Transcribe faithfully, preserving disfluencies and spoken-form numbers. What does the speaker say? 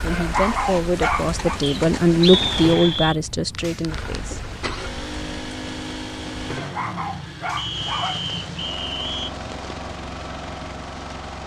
Then he bent forward across the table and looked the old barrister straight in the face.